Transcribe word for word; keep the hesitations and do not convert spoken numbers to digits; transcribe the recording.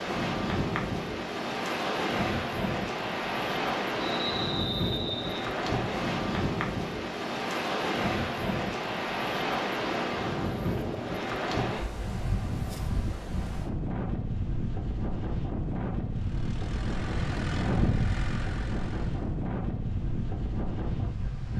(no speech)